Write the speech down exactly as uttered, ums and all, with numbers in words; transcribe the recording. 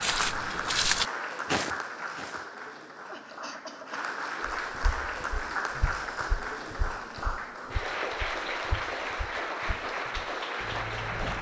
(no speech)